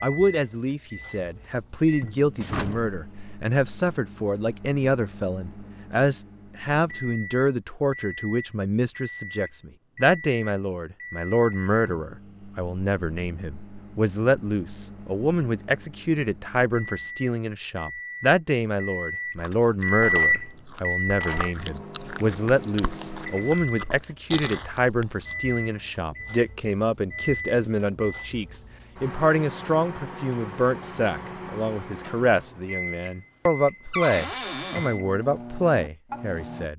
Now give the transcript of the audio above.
"I would as lief," he said, "have pleaded guilty to the murder, and have suffered for it like any other felon, as have to endure the torture to which my mistress subjects me." That day my lord murderer, I will never name him, was let loose. A woman was executed at Tyburn for stealing in a shop. That day my lord murderer, I will never name him, was let loose. A woman was executed at Tyburn for stealing in a shop. Dick came up and kissed Esmond on both cheeks, imparting a strong perfume of burnt sack, along with his caress to the young man. "All about play. On my word, about play," Harry said.